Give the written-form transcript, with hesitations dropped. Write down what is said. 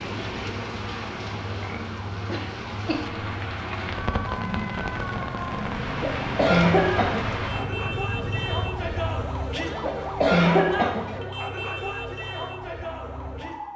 (no speech)